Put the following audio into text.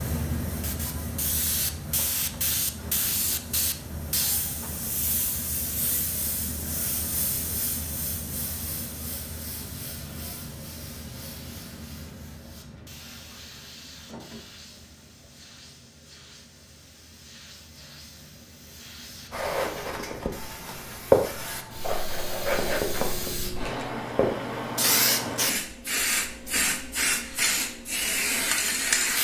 (no speech)